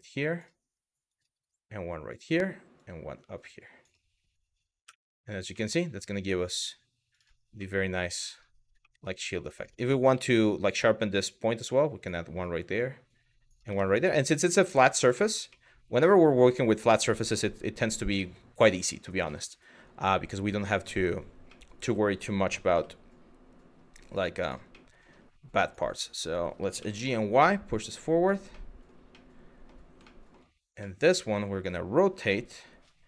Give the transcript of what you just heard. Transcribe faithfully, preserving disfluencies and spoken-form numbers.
here, and one right here, and one up here. And as you can see, that's going to give us the very nice like shield effect. If we want to like sharpen this point as well, we can add one right there and one right there. And since it's a flat surface, whenever we're working with flat surfaces, it, it tends to be quite easy, to be honest, uh, because we don't have to to worry too much about like uh, bad parts. So let's G and Y, push this forward. And this one, we're going to rotate